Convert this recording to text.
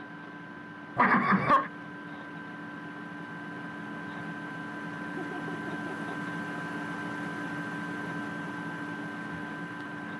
(no speech)